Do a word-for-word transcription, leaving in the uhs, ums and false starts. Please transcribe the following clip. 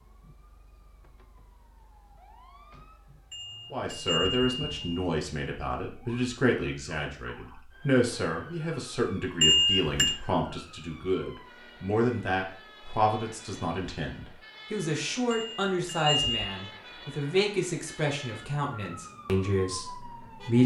Why, sir, there is much noise made about it, but it is greatly exaggerated. No, sir, we have a certain degree of feeling to prompt us to do good. More than that, Providence does not intend. He was a short, undersized man, with a vacant expression of countenance. Dangerous.